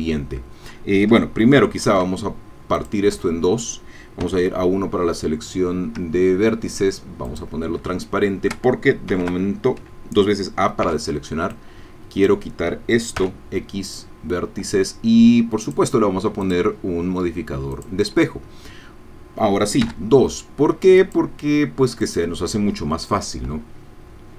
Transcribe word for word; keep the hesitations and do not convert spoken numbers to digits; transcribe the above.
siguiente. Eh, bueno, primero quizá vamos a partir esto en dos. Vamos a ir a uno para la selección de vértices. Vamos a ponerlo transparente porque de momento dos veces A para deseleccionar. Quiero quitar esto, X vértices, y por supuesto le vamos a poner un modificador de espejo. Ahora sí, dos. ¿Por qué? Porque pues que se nos hace mucho más fácil, ¿no?